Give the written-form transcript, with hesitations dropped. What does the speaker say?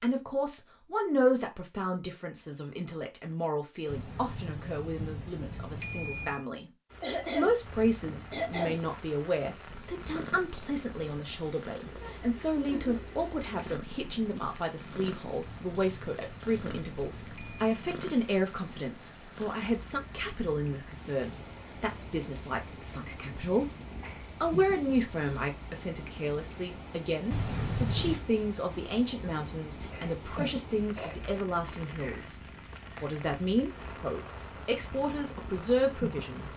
And of course, one knows that profound differences of intellect and moral feeling often occur within the limits of a single family. Most braces, you may not be aware, sit down unpleasantly on the shoulder blade, and so lead to an awkward habit of hitching them up by the sleeve hole of the waistcoat at frequent intervals. I affected an air of confidence, for I had sunk capital in the concern. That's businesslike, sunk capital. "Oh, we're a new firm," I assented carelessly again. "The chief things of the ancient mountains and the precious things of the everlasting hills." "What does that mean?" "Oh, exporters of preserved provisions."